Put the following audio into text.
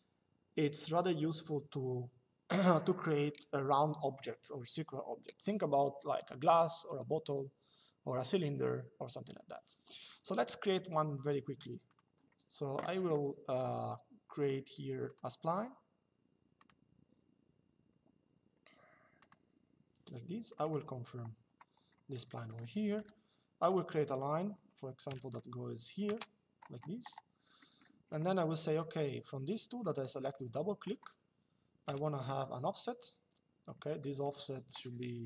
it's rather useful to to create a round object or circular object. Think about like a glass or a bottle or a cylinder or something like that. So let's create one very quickly. So I will create here a spline like this. I will confirm this spline over here. I will create a line, for example, that goes here like this. And then I will say, okay, from these two that I select with double click, I want to have an offset. Okay, this offset should be